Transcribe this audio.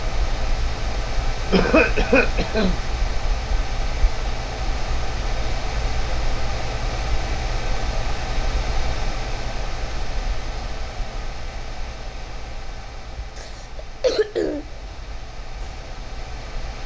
(no speech)